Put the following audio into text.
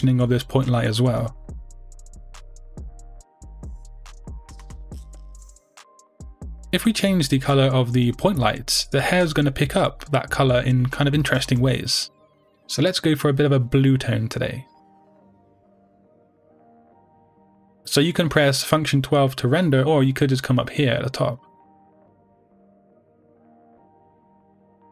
of this point light as well. If we change the color of the point lights, the hair is going to pick up that color in kind of interesting ways. So let's go for a bit of a blue tone today. So you can press function 12 to render, or you could just come up here at the top.